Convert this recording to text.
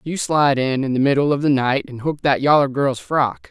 You slide in the middle of the night and hook that yaller girl's frock.